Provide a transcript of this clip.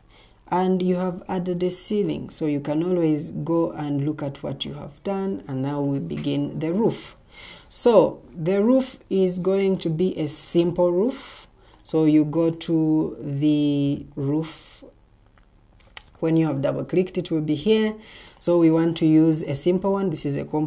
And you have added a ceiling, so you can always go and look at what you have done. And now we begin the roof. So the roof is going to be a simple roof. So you go to the roof. When you have double clicked, it will be here. So we want to use a simple one. This is a